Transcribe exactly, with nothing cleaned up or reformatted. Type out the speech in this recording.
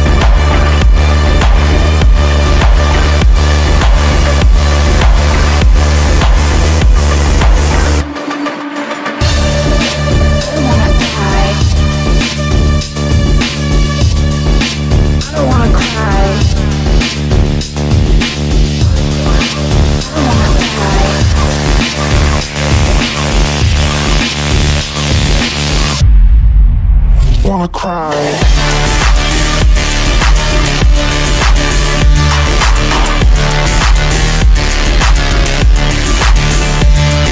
Wanna cry.